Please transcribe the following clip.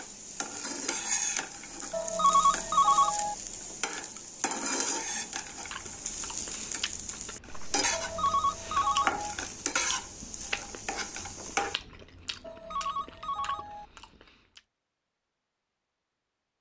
(no speech)